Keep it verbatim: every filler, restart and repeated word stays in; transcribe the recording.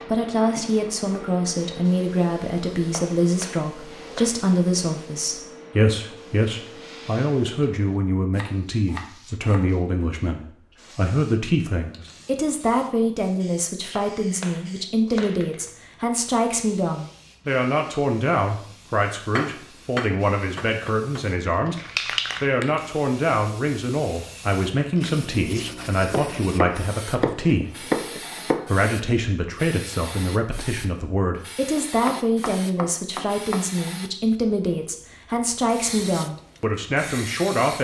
But at last he had swum across it and made a grab at a piece of Liz's frock just under the surface. Yes, yes, I always heard you when you were making tea, returned the old Englishman. I heard the tea things. It is that very tenderness which frightens me, which intimidates, and strikes me dumb. They are not torn down, cried Scrooge, folding one of his bed curtains in his arms. They are not torn down, rings and all. I was making some tea, and I thought you would like to have a cup of tea. Her agitation betrayed itself in the repetition of the word. It is that very tenderness which frightens me, which intimidates, and strikes me dumb. Would have snapped him short off